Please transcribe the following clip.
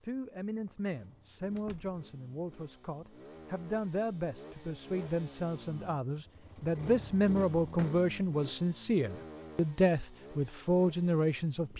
Two eminent men, Samuel Johnson and Walter Scott, have done their best to persuade themselves and others that this memorable conversion was sincere. The death with 4 generations of